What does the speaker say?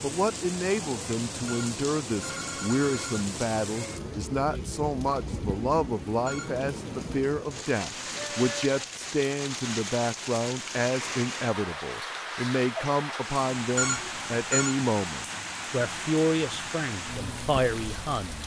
But what enables them to endure this wearisome battle is not so much the love of life as the fear of death, which yet stands in the background as inevitable. It may come upon them at any moment. Where furious Frank and fiery Hun